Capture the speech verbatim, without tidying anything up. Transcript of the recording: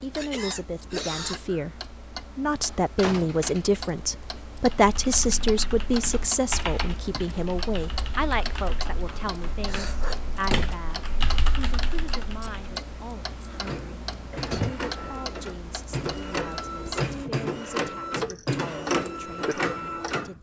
Even Elizabeth began to fear, not that Bingley was indifferent, but that his sisters would be successful in keeping him away. "I like folks that will tell me things," added Bath, whose inquisitive mind was always hungry, and who with all Jane's steady mildness had fared these attacks with tolerable tranquillity.